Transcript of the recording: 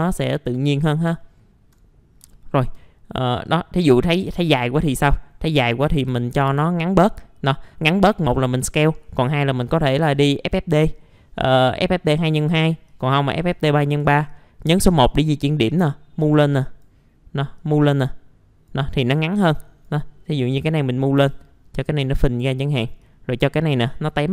nó sẽ tự nhiên hơn ha. Rồi đó, thí dụ thấy dài quá thì sao? Thấy dài quá thì mình cho nó ngắn bớt. Đó, ngắn bớt, một là mình scale, còn hai là mình có thể là đi FFD. FFD 2x2, còn không mà FFD 3x3. Nhấn số 1 để di chuyển điểm nè, move lên nè. Đó, move lên nè. Đó, thì nó ngắn hơn. Đó, thí dụ như cái này mình move lên, cho cái này nó phình ra chẳng hạn. Rồi cho cái này nè, nó tém